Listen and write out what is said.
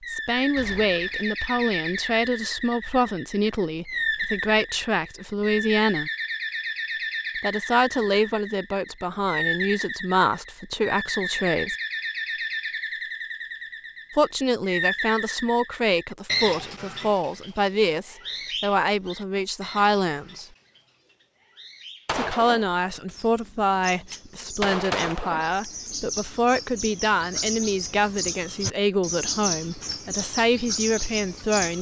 Spain was weak, and Napoleon traded a small province in Italy for the great tract of Louisiana. They decided to leave one of their boats behind and use its mast for 2 axle trees. Fortunately, they found a small creek at the foot of the falls, and by this they were able to reach the highlands. To colonize and fortify the splendid empire, but before it could be done, enemies gathered against his eagles at home, and to save his European throne